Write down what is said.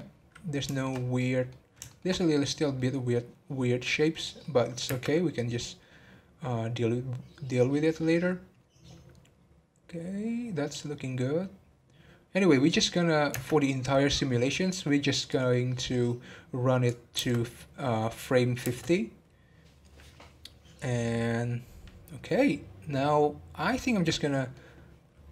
there's no weird, there's a little still bit of weird shapes, but it's okay, we can just deal with it later. Okay, that's looking good. Anyway, we're just gonna, for the entire simulations, we're just going to run it to frame 50. And okay, now I think I'm just gonna